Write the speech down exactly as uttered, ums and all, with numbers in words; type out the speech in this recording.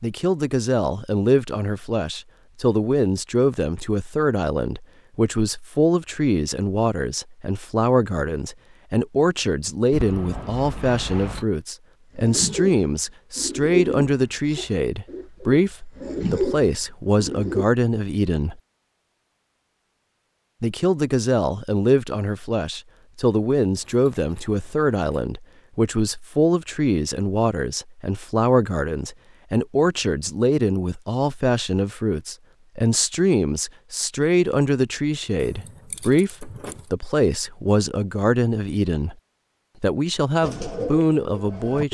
They killed the gazelle and lived on her flesh, till the winds drove them to a third island, which was full of trees and waters, and flower gardens, and orchards laden with all fashion of fruits, and streams strayed under the tree shade. Brief, the place was a Garden of Eden. They killed the gazelle and lived on her flesh, till the winds drove them to a third island, which was full of trees and waters, and flower gardens, and orchards laden with all fashion of fruits, and streams strayed under the tree shade. Brief, the place was a Garden of Eden. That we shall have boon of a boy